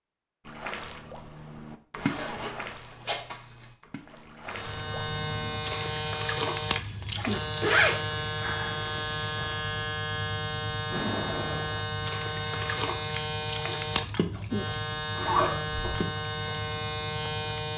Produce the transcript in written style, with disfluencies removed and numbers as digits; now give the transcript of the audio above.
(no speech)